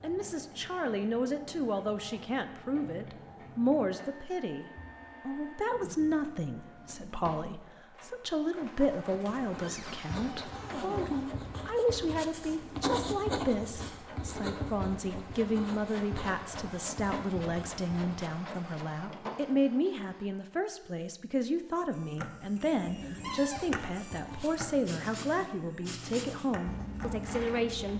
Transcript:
And Mrs. Charlie knows it too, although she can't prove it. More's the pity." "Oh, that was nothing," said Polly. "Such a little bit of a while doesn't count." "Oh, I wish we had it be just like this," sighed Phronsie, giving motherly pats to the stout little legs dangling down from her lap. "It made me happy in the first place because you thought of me, and then, just think, Pet, that poor sailor, how glad he will be to take it home." With exhilaration,